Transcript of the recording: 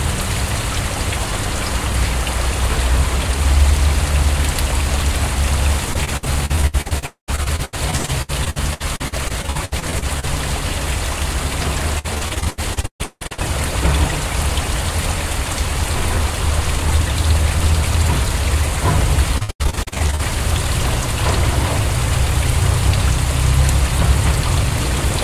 (no speech)